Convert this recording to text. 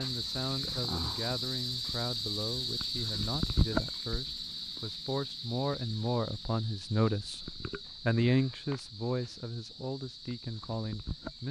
And the sound of the gathering crowd below, which he had not heeded at first, was forced more and more upon his notice, and the anxious voice of his oldest deacon calling,